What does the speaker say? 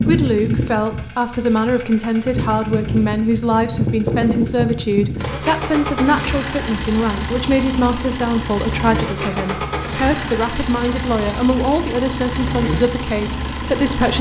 Good Luke felt, after the manner of contented, hard-working men whose lives have been spent in servitude, that sense of natural fitness in rank which made his master's downfall a tragedy to him. Occurred to the rapid-minded lawyer, among all the other circumstances of the case, that this precious